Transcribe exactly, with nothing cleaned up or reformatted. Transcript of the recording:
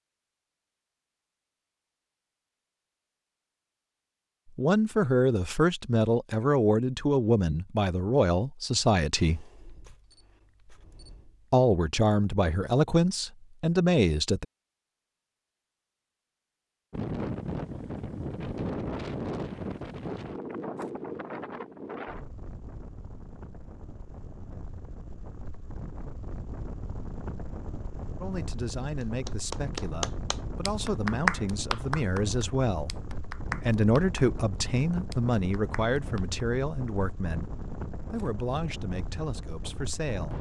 Won for her the first medal ever awarded to a woman by the Royal Society. All were charmed by her eloquence and amazed at the not only to design and make the specula, but also the mountings of the mirrors as well. And in order to obtain the money required for material and workmen, they were obliged to make telescopes for sale.